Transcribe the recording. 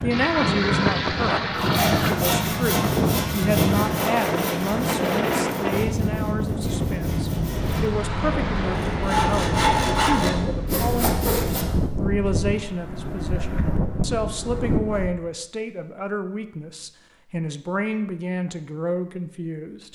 The analogy was not perfect. It was true. You had not added the months, weeks, days, and hours of suspense. It was perfect enough to bring home to him with appalling purpose the realization of his position. Himself slipping away into a state of utter weakness, and his brain began to grow confused.